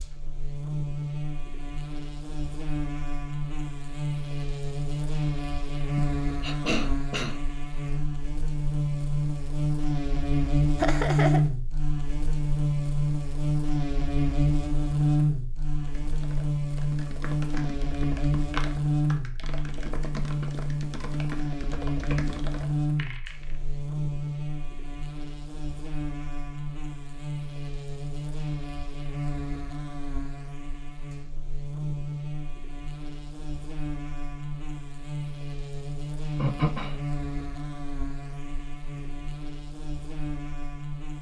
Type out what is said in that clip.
(no speech)